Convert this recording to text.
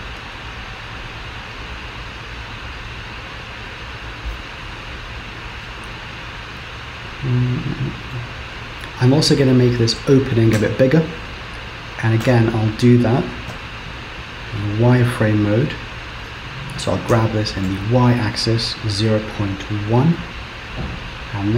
I'm also going to make this opening a bit bigger, and again I'll do that in wireframe mode. So I'll grab this in the y-axis 0.1, and